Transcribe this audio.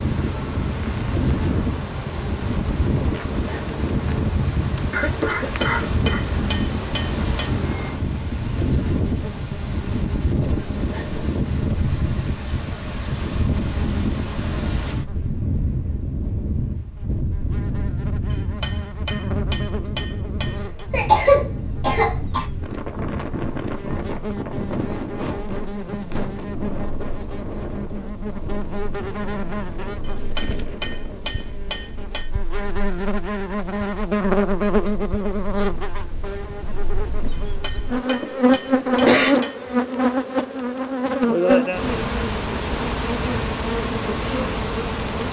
(no speech)